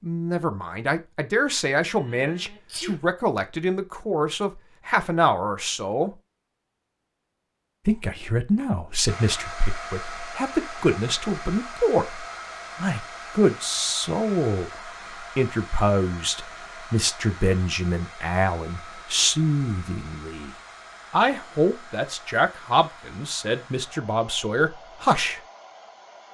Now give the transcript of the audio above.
Never mind, I dare say I shall manage to recollect it in the course of half an hour or so. Think I hear it now, said Mr. Pickwick. Have the goodness to open the door. My good soul, interposed Mr. Benjamin Allen soothingly. I hope that's Jack Hopkins, said Mr. Bob Sawyer. Hush!